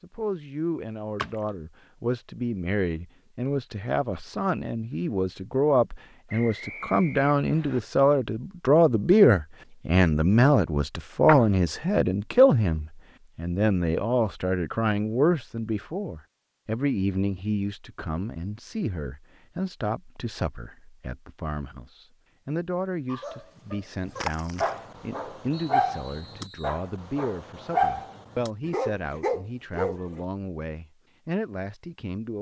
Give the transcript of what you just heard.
Suppose you and our daughter was to be married and was to have a son, and he was to grow up and was to come down into the cellar to draw the beer, and the mallet was to fall on his head and kill him. And then they all started crying worse than before. Every evening he used to come and see her and stop to supper at the farmhouse. And the daughter used to be sent down into the cellar to draw the beer for supper. Well, he set out, and he traveled a long way, and at last he came to